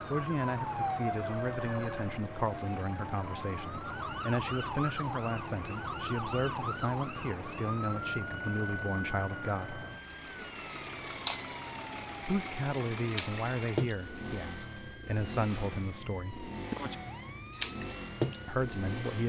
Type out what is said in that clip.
Georgiana had succeeded in riveting the attention of Carlton during her conversation, and as she was finishing her last sentence, she observed the silent tears stealing down the cheek of the newly born child of God. "Whose cattle are these, and why are they here?" he asked, and his son told him the story. Herdsman, what he